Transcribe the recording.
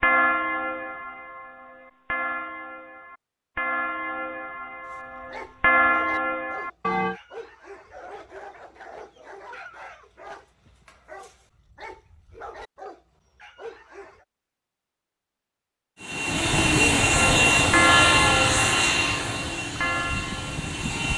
(no speech)